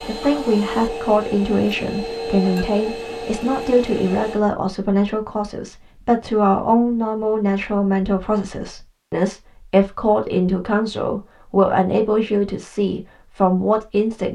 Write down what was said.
The thing we have called intuition, they maintain, is not due to irregular or supernatural causes, but to our own normal natural mental processes. This, if called into counsel, will enable you to see from what instinct